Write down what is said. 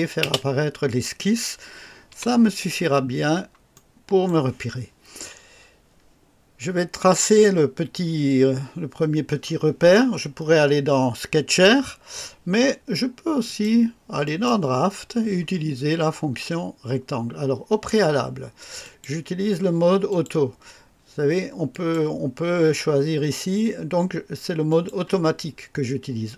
et faire apparaître l'esquisse. Ça me suffira bien pour me repérer. Je vais tracer le premier petit repère. Je pourrais aller dans Sketcher, mais je peux aussi aller dans Draft et utiliser la fonction rectangle. Alors au préalable, j'utilise le mode auto. Vous savez, on peut choisir ici, donc c'est le mode automatique que j'utilise.